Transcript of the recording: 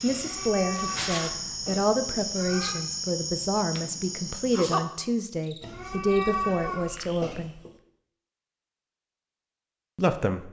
Mrs. Blair had said that all the preparations for the bazaar must be completed on Tuesday, the day before it was to open. Left them